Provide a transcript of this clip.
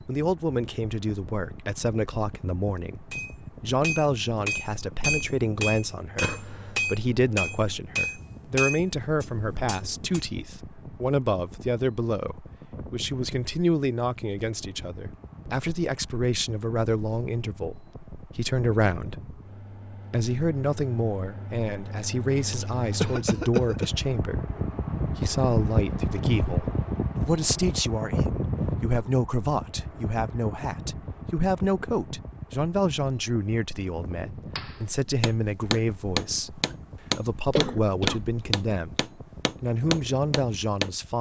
When the old woman came to do the work at 7 o'clock in the morning, Jean Valjean cast a penetrating glance on her, but he did not question her. There remained to her from her past 2 teeth, one above, the other below, which she was continually knocking against each other. After the expiration of a rather long interval, he turned around. As he heard nothing more, and as he raised his eyes towards the door of his chamber, he saw a light through the keyhole. "What a state you are in! You have no cravat, you have no hat, you have no coat." Jean Valjean drew near to the old man, and said to him in a grave voice, of a public well which had been condemned, and on whom Jean Valjean was fond